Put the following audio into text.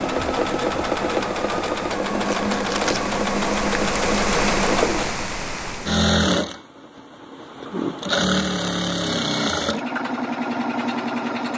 (no speech)